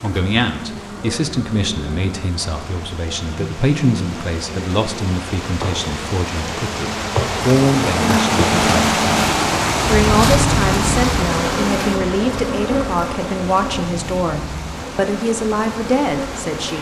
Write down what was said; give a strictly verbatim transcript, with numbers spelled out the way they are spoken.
On going out, the Assistant Commissioner made to himself the observation that the patrons of the place had lost in the frequentation of fraudulent cookery all their national control. During all this time, a sentinel who had been relieved at eight o'clock had been watching his door. "Whether he is alive or dead," said she.